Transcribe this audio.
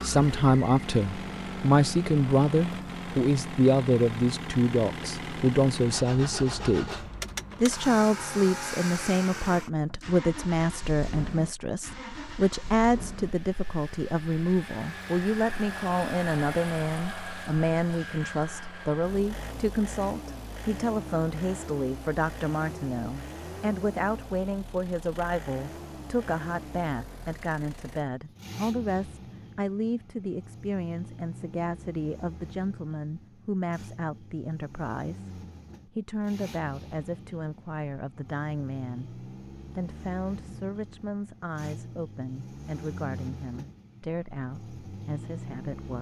Some time after, my second brother, who is the other of these two dogs, would also sell his estate. This child sleeps in the same apartment with its master and mistress, which adds to the difficulty of removal. Will you let me call in another man, a man we can trust thoroughly, to consult? He telephoned hastily for Dr. Martineau, and without waiting for his arrival, took a hot bath and got into bed. All the rest I leave to the experience and sagacity of the gentleman who maps out the enterprise. He turned about as if to inquire of the dying man, and found Sir Richmond's eyes open and regarding him, stared out as his habit was.